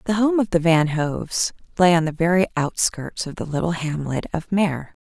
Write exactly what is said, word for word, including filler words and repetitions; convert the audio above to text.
The home of the Van Hoves lay on the very outskirts of the little hamlet of Meer.